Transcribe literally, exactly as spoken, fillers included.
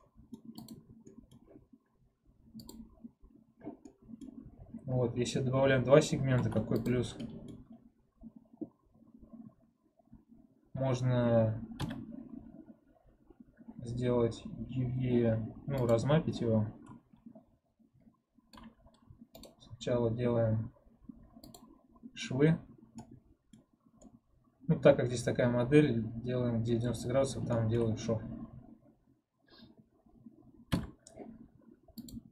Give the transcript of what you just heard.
Вот, если добавляем два сегмента, какой плюс? Можно сделать ю ви, ну, размапить его. Сначала делаем швы. Ну, так как здесь такая модель, делаем где девяносто градусов, там делаем шов.